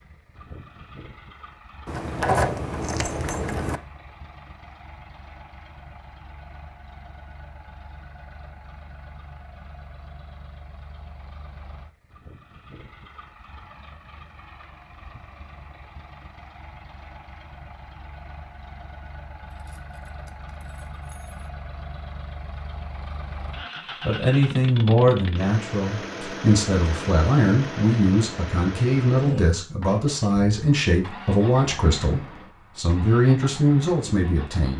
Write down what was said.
But anything more than natural. Instead of a flat iron, we use a concave metal disc about the size and shape of a watch crystal. Some very interesting results may be obtained.